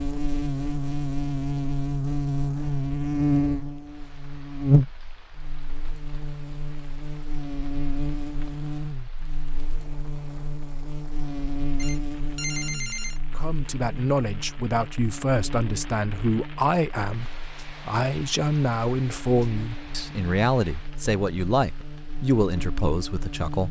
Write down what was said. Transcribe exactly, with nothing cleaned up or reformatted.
Come to that knowledge without you first understand who I am, I shall now inform you. In reality, say what you like, you will interpose with a chuckle.